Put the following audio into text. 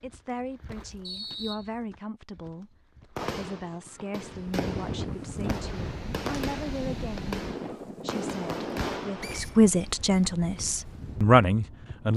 It's very pretty. You are very comfortable. Isabel scarcely knew what she could say to her. I'll never will again, she said, with exquisite gentleness. Running, and